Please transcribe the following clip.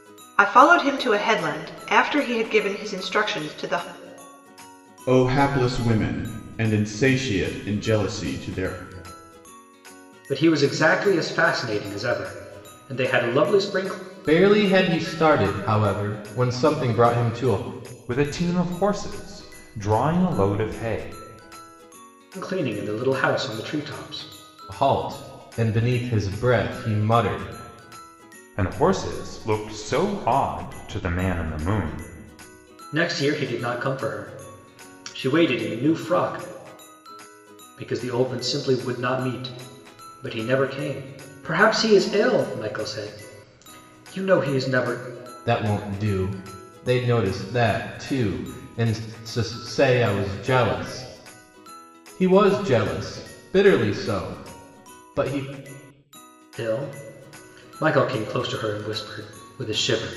I followed him to a headland after he had given his instructions to the O hapless women, and insatiate in jealousy to their... But he was exactly as fascinating as ever, and they had a lovely sprinkle. Barely had he started, however, when something brought him to a... with a team of horses, drawing a load of hay. Cleaning in the little house on the treetops. A halt, and beneath his breath he muttered. And horses looked so odd to the man in the moon. Next year he did not come for her. She waited in a new frock, because the old one simply would not meet. But he never came. Perhaps he is ill, Michael said. You know he is never... That won't do. They'd notice that, too, and say I was jealous. He was jealous, bitterly so. But he... Ill? Michael came close to her and whispered, with a shiver.